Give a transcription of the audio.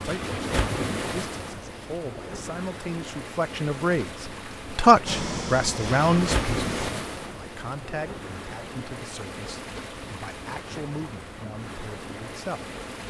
Light represents distance as a whole by the simultaneous reflection of rays. Touch rests around this prism by contact impacting to the surface and by actual movement around the periphery itself.